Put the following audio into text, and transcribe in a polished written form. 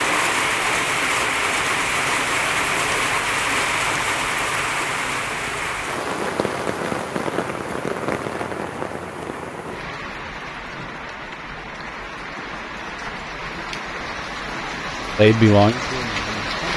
They'd be lying.